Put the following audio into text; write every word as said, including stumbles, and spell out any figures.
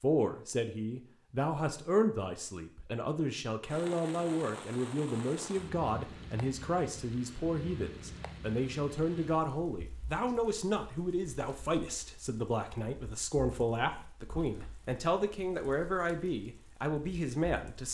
For, said he, thou hast earned thy sleep, and others shall carry on thy work, and reveal the mercy of God and his Christ to these poor heathens. Then they shall turn to God wholly. Thou knowest not who it is thou fightest, said the Black Knight with a scornful laugh. The Queen. And tell the king that wherever I be, I will be his man, to